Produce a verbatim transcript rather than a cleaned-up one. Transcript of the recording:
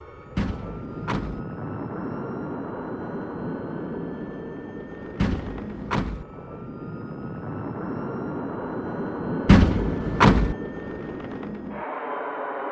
(no speech)